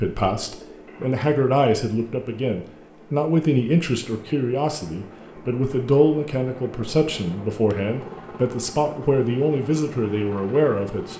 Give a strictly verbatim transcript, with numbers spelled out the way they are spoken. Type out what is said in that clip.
bit passed, and the haggard eyes had looked up again, not with any interest or curiosity, but with a dull mechanical perception beforehand that the spot where the only visitor they were aware of had